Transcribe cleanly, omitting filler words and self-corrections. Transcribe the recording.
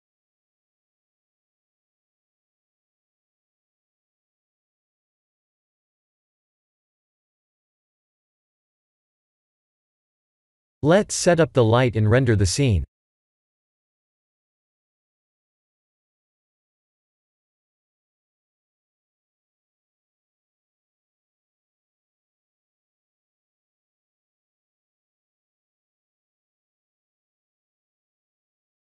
Let's set up the light and render the scene.